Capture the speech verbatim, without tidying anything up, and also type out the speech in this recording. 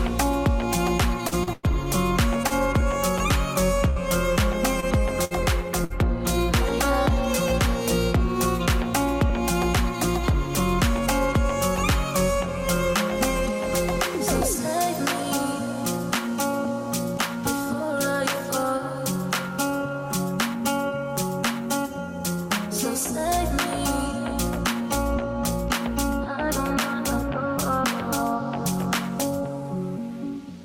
(no speech)